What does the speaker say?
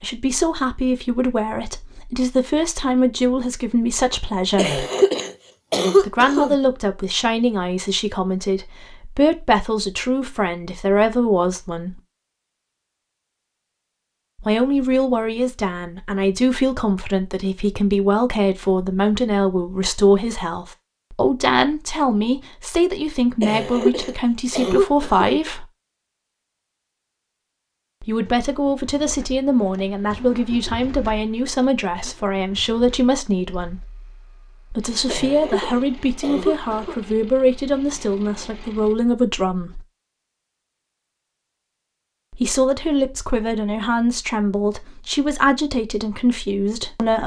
I should be so happy if you would wear it. It is the first time a jewel has given me such pleasure." The grandmother looked up with shining eyes as she commented, "Bert Bethel's a true friend if there ever was one." "My only real worry is Dan, and I do feel confident that if he can be well cared for, the mountain ale will restore his health." "Oh, Dan, tell me, say that you think Meg will reach the county seat before 5. "You would better go over to the city in the morning, and that will give you time to buy a new summer dress, for I am sure that you must need one." But to Sophia the hurried beating of her heart reverberated on the stillness like the rolling of a drum. He saw that her lips quivered and her hands trembled. She was agitated and confused.